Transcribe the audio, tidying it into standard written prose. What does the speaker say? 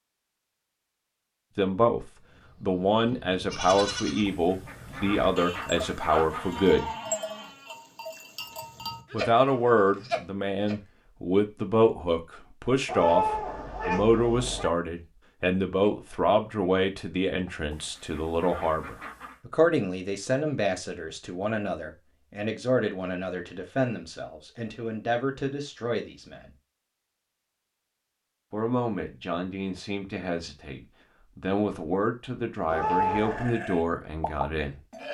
them both, the one as a power for evil, the other as a power for good. Without a word, the man with the boat hook pushed off, the motor was started, and the boat throbbed her way to the entrance to the little harbor. Accordingly, they sent ambassadors to one another, and exhorted one another to defend themselves, and to endeavor to destroy these men. For a moment, John Dean seemed to hesitate. Then, with a word to the driver, he opened the door and got in.